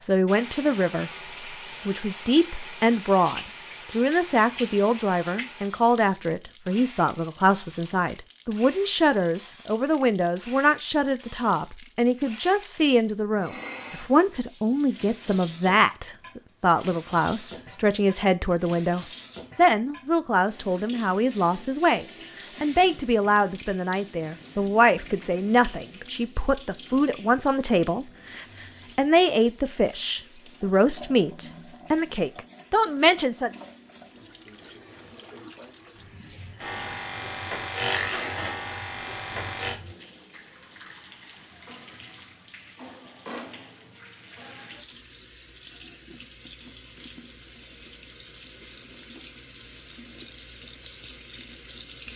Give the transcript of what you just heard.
So he went to the river, which was deep and broad, threw in the sack with the old driver, and called after it, for he thought Little Klaus was inside. The wooden shutters over the windows were not shut at the top, and he could just see into the room. If one could only get some of that, thought Little Klaus, stretching his head toward the window. Then Little Klaus told him how he had lost his way, and begged to be allowed to spend the night there. The wife could say nothing, but she put the food at once on the table, and they ate the fish, the roast meat, and the cake. Don't mention such...